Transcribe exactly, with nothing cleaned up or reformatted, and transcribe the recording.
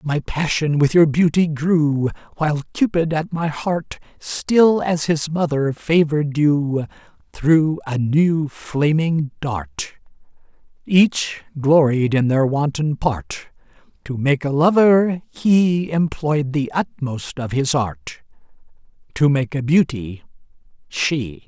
My passion with your beauty grew, while Cupid at my heart, still as his mother favoured you, threw a new flaming dart. Each gloried in their wanton part. To make a lover he employed the utmost of his art. To make a beauty, she.